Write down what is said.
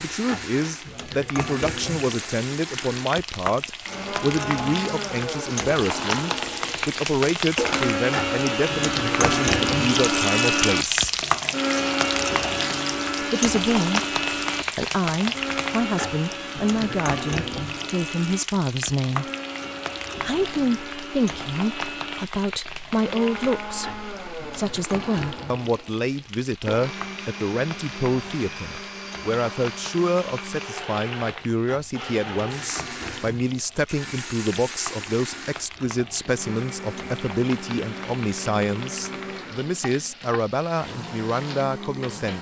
The truth is that the introduction was attended upon my part with a degree of anxious embarrassment, which operated to prevent any definite impressions of either time or place. It was agreed that I, my husband, and my guardian gave him his father's name. I'd been thinking about my old looks, such as they were. Somewhat late visitor at the Rantipole Theatre, where I felt sure of satisfying my curiosity at once by merely stepping into the box of those exquisite specimens of affability and omniscience, the Misses Arabella and Miranda Cognoscenti.